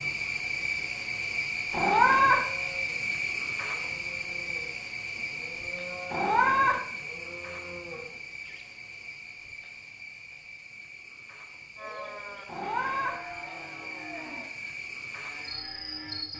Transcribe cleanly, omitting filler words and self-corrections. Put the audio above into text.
(no speech)